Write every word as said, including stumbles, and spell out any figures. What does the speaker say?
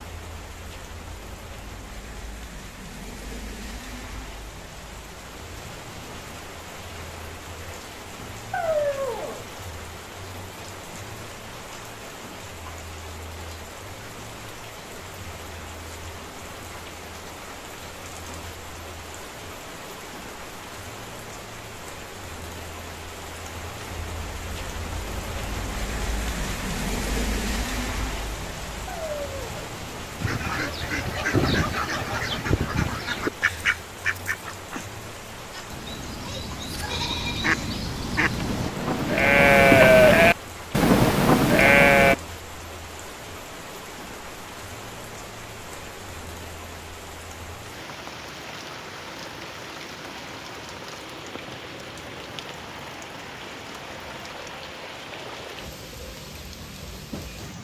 (no speech)